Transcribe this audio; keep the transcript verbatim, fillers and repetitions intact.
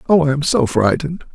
Oh, I am so frightened.